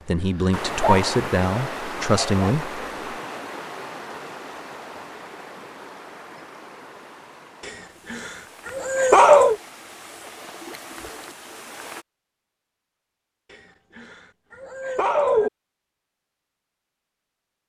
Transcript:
Then he blinked twice at Val, trustingly.